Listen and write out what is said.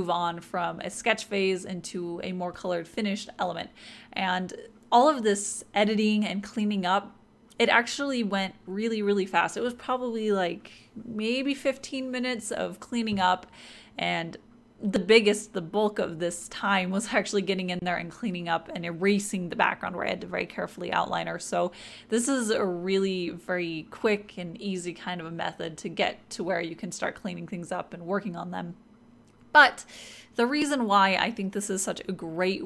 on from a sketch phase into a more colored finished element. And all of this editing and cleaning up, it actually went really, really fast. It was probably like maybe 15 minutes of cleaning up, and the bulk of this time was actually getting in there and cleaning up and erasing the background where I had to very carefully outline her. So this is a really very quick and easy kind of a method to get to where you can start cleaning things up and working on them. But the reason why I think this is such a great